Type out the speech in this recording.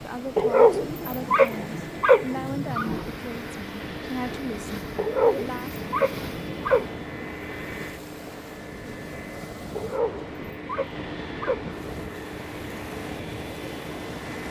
other thoughts, other feelings, and I want to unmute the plates. You have to listen. Last.